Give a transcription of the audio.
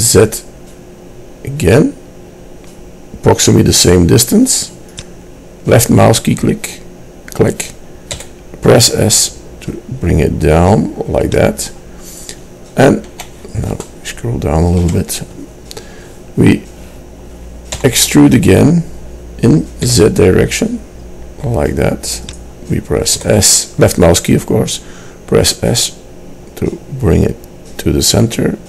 Z again, approximately the same distance, left mouse key click, press S to bring it down like that, and now scroll down a little bit. We extrude again in Z direction like that. We press S, left mouse key of course, press S to bring it to the center